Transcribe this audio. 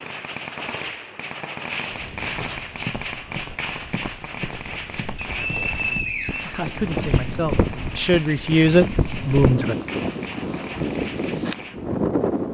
I couldn't see myself. Should refuse it. Boom truck.